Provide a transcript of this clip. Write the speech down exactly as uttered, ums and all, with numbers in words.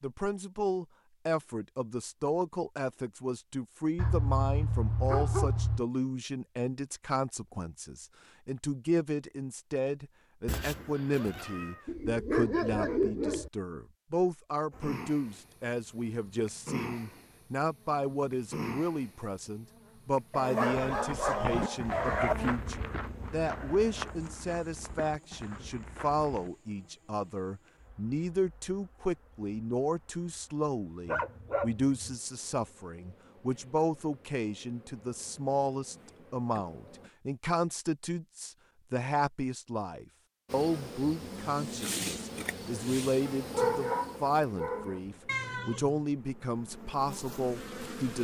The principal effort of the Stoical ethics was to free the mind from all such delusion and its consequences, and to give it instead an equanimity that could not be disturbed. Both are produced, as we have just seen, not by what is really present, but by the anticipation of the future. That wish and satisfaction should follow each other, neither too quickly nor too slowly, reduces the suffering which both occasion to the smallest amount, and constitutes the happiest life. All brute consciousness is related to the violent grief, which only becomes possible through